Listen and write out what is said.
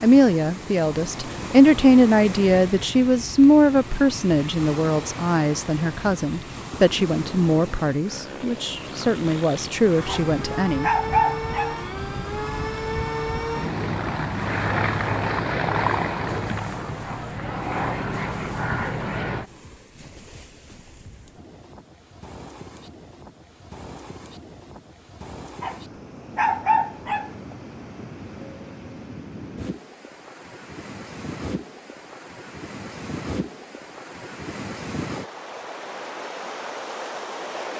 Amelia, the eldest, entertained an idea that she was more of a personage in the world's eyes than her cousin, that she went to more parties, which certainly was true if she went to any.